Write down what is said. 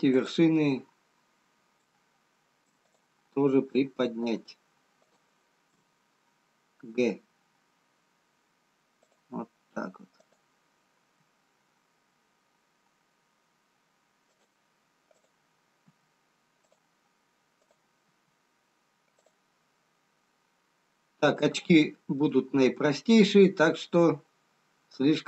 эти вершины тоже приподнять. Г. Вот так вот. Так, очки будут наипростейшие, так что слишком